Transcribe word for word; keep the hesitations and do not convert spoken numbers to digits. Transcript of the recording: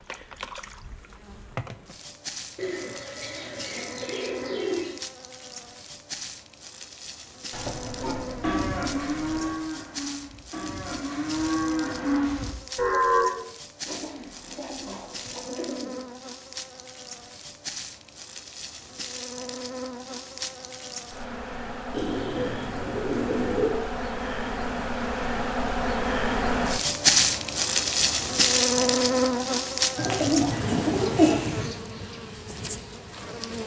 (no speech)